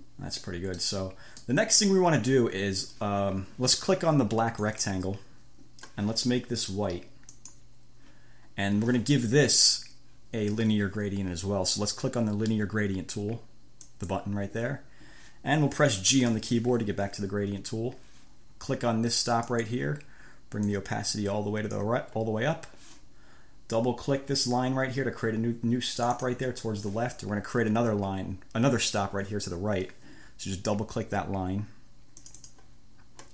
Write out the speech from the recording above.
That's pretty good. So the next thing we want to do is, let's click on the black rectangle, and let's make this white. And we're going to give this a linear gradient as well. So let's click on the linear gradient tool, the button right there. And we'll press G on the keyboard to get back to the gradient tool. Click on this stop right here. Bring the opacity all the way to the right, all the way up. Double click this line right here to create a new stop right there towards the left. We're going to create another line, another stop right here to the right. So just double click that line.